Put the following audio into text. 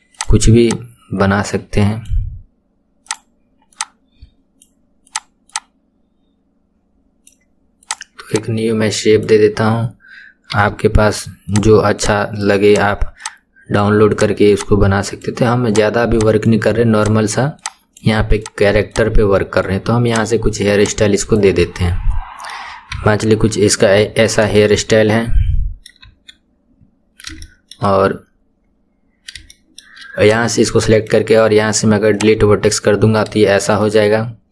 कुछ भी बना सकते हैं। तो एक न्यू मैं शेप दे देता हूँ। आपके पास जो अच्छा लगे आप डाउनलोड करके उसको बना सकते थे। हम ज़्यादा भी वर्क नहीं कर रहे, नॉर्मल सा यहाँ पे कैरेक्टर पे वर्क कर रहे हैं। तो हम यहाँ से कुछ हेयर स्टाइल इसको दे देते हैं। मान चलिए कुछ इसका ऐसा हेयर स्टाइल है, और यहाँ से इसको सेलेक्ट करके और यहाँ से मैं अगर डिलीट वर्टेक्स कर दूंगा तो ये ऐसा हो जाएगा।